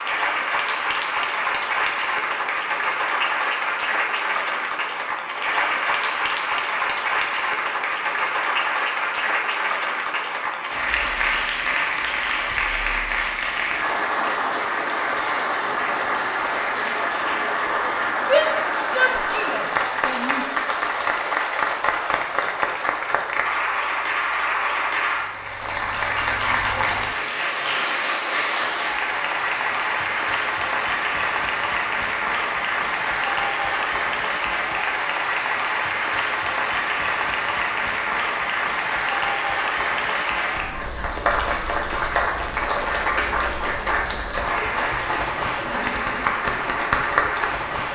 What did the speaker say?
(no speech)